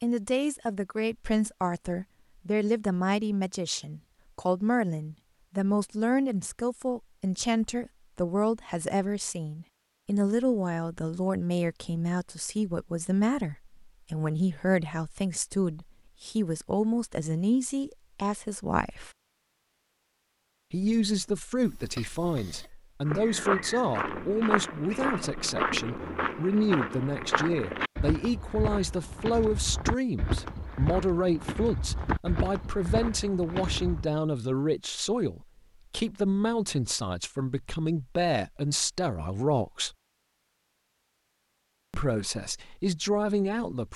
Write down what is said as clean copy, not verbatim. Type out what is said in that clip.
In the days of the great Prince Arthur, there lived a mighty magician called Merlin, the most learned and skillful enchanter the world has ever seen. In a little while the Lord Mayor came out to see what was the matter, and when he heard how things stood, he was almost as uneasy as his wife. He uses the fruit that he finds, and those fruits are, almost without exception, renewed the next year. They equalise the flow of streams, moderate floods, and by preventing the washing down of the rich soil, keep the mountainsides from becoming bare and sterile rocks. The process is driving out the